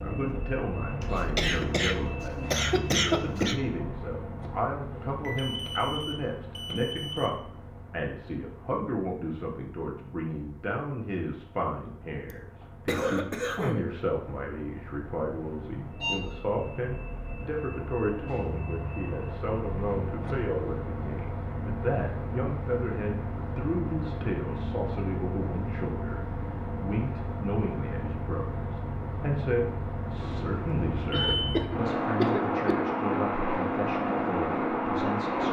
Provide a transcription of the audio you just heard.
couldn't tell my client behaving, so I'll tumble him out of the nest, neck and crop, and see if hunger won't do something towards bringing down his fine hairs. Calm yourself, my liege, replied Wolsey, in the soft and deprecatory tone which he had seldom known to fail with the king. With that, young Featherhead threw his tail saucily over one shoulder, winked knowingly at his brothers, and said, "Certainly, sir." This priest of the church gave up the confession authority, presents